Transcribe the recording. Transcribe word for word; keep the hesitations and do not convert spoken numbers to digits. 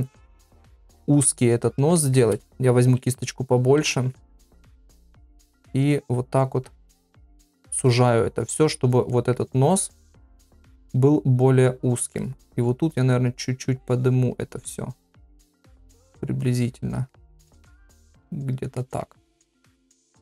узкий этот нос сделать, я возьму кисточку побольше и вот так вот сужаю это все, чтобы вот этот нос был более узким. И вот тут я, наверное, чуть-чуть подниму это все. Приблизительно. Где-то так.